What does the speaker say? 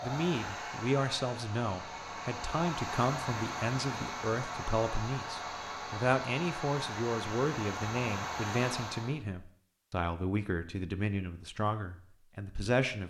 The mead, we ourselves know, had time to come from the ends of the earth to Peloponnese, without any force of yours worthy of the name advancing to meet him, style the weaker to the dominion of the stronger, and the possession of